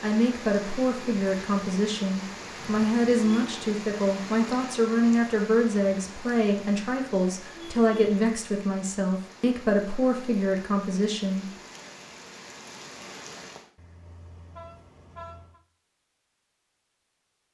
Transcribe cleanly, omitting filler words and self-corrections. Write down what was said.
I make but a poor figure at composition. My head is much too fickle. My thoughts are running after birds' eggs, play, and trifles, till I get vexed with myself. I make but a poor figure at composition.